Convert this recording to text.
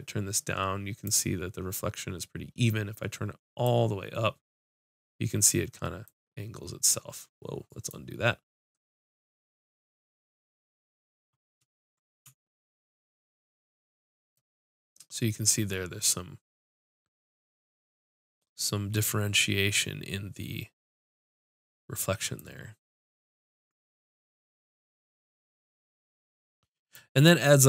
I turn this down, you can see that the reflection is pretty even. If I turn it all the way up, you can see it kind of angles itself. Whoa, let's undo that. So you can see there's some differentiation in the reflection there. And that adds